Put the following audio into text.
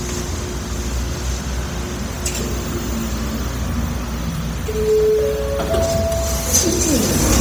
(no speech)